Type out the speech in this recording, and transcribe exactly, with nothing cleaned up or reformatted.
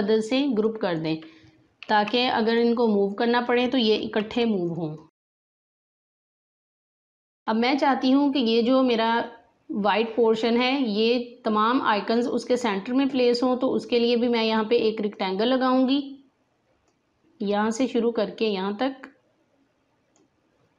मदद से ग्रुप कर दें ताकि अगर इनको मूव करना पड़े तो ये इकट्ठे मूव हों। अब मैं चाहती हूँ कि ये जो मेरा वाइट पोर्शन है ये तमाम आइकन्स उसके सेंटर में प्लेस हों, तो उसके लिए भी मैं यहाँ पे एक रेक्टेंगल लगाऊंगी, यहाँ से शुरू करके यहाँ तक।